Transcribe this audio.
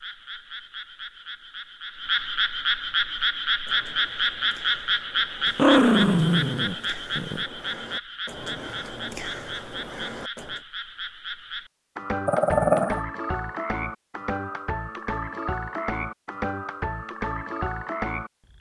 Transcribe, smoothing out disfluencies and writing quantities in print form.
(no speech)